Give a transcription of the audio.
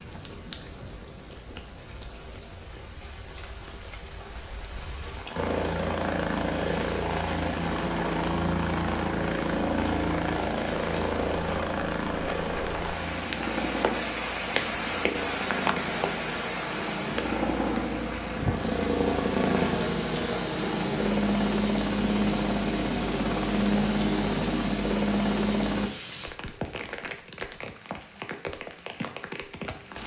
(no speech)